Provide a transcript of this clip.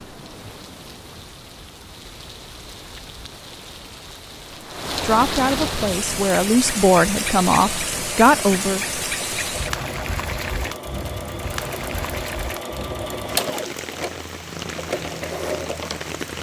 Dropped out of a place where a loose board had come off, got over.